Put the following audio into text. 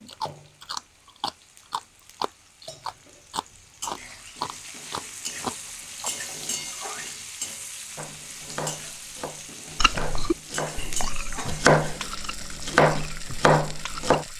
(no speech)